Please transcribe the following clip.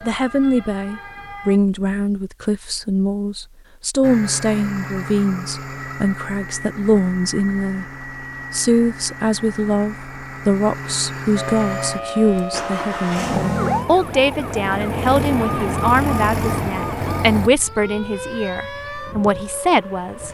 The heavenly bay, ringed round with cliffs and moors, storm-stained ravines, and crags that lawns inlay, soothes as with love the rocks whose God secures the heavenly bay. Pulled David down and held him with his arm about his neck, and whispered in his ear, and what he said was,